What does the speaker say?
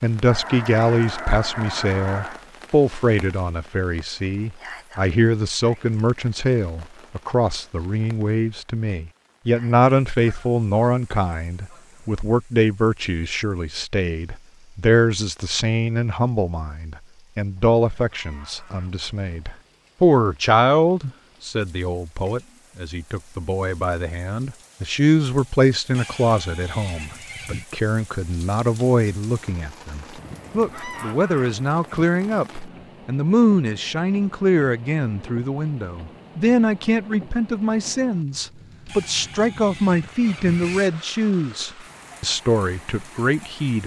And dusky galleys past me sail, full freighted on a fairy sea. I hear the silken merchants hail across the ringing waves to me. Yet not unfaithful nor unkind, with workday virtues surely stayed, theirs is the sane and humble mind, and dull affections undismayed. "Poor child," said the old poet, as he took the boy by the hand. The shoes were placed in a closet at home, but Karen could not avoid looking at them. "Look, the weather is now clearing up, and the moon is shining clear again through the window. Then I can't repent of my sins, but strike off my feet in the red shoes." The story took great heed